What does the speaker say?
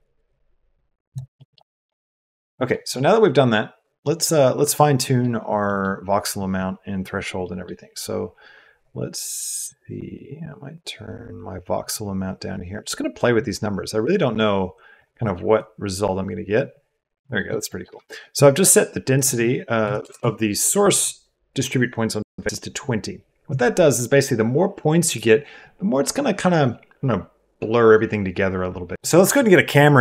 Okay, so now that we've done that, let's fine tune our voxel amount and threshold and everything. So let's see, I might turn my voxel amount down here. I'm just going to play with these numbers. I really don't know kind of what result I'm going to get. There we go, that's pretty cool. So I've just set the density of the source distribute points on the face to 20. What that does is basically the more points you get, the more it's going to kind of blur everything together a little bit. So let's go ahead and get a camera